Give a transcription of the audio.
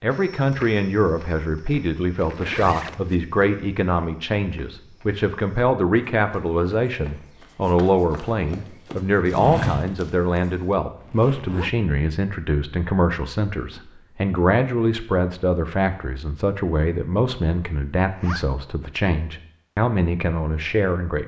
Every country in Europe has repeatedly felt the shock of these great economic changes, which have compelled the recapitalization, on a lower plane, of nearly all kinds of their landed wealth. Most of the machinery is introduced in commercial centers, and gradually spreads to other factories in such a way that most men can adapt themselves to the change. How many can own a share in Great